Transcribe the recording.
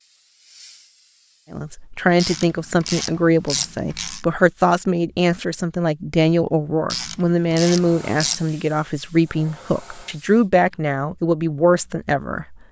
Silence, trying to think of something agreeable to say, but her thoughts made answer something like Daniel O'Rourke when the man in the moon asked him to get off his reaping hook. She drew back now. It would be worse than ever.